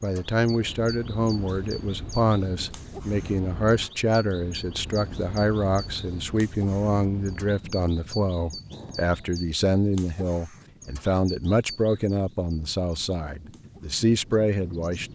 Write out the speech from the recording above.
By the time we started homeward, it was upon us, making a harsh chatter as it struck the high rocks and sweeping along the drift on the floe after descending the hill, and found it much broken up on the south side. The sea spray had washed